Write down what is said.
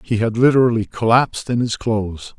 He had literally collapsed in his clothes.